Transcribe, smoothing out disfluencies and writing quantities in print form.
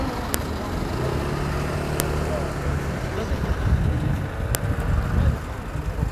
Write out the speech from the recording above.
(no speech)